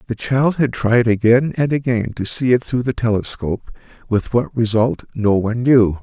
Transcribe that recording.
The child had tried again and again to see it through the telescope, with what result no one knew.